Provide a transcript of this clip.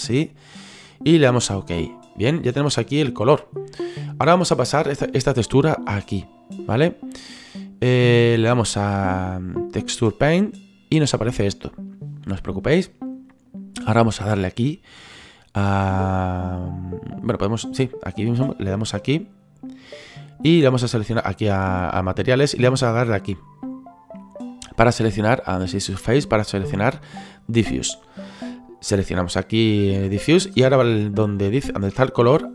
Así. Y le damos a OK. Bien, ya tenemos aquí el color. Ahora vamos a pasar esta textura aquí, ¿vale? Le damos a Texture Paint y nos aparece esto. No os preocupéis. Ahora vamos a darle aquí a... Bueno, podemos... Sí, aquí mismo le damos aquí. Y le vamos a seleccionar aquí a materiales y le vamos a darle aquí. Para seleccionar, a donde dice Surface, para seleccionar Diffuse. Seleccionamos aquí Diffuse y ahora donde está el color,